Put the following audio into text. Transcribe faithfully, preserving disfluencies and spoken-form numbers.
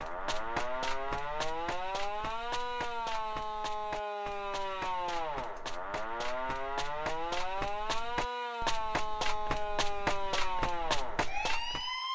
(no speech)